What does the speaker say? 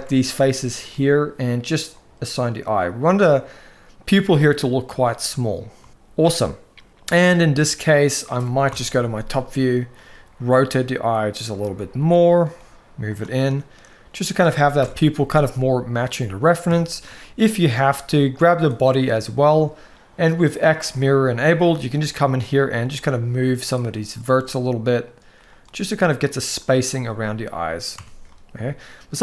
these faces here and just assign the eye. We want the pupil here to look quite small. Awesome. And in this case, I might just go to my top view, rotate the eye just a little bit more, move it in, just to kind of have that pupil kind of more matching the reference. If you have to, grab the body as well. And with X mirror enabled, you can just come in here and just kind of move some of these verts a little bit, just to kind of get the spacing around the eyes. Okay.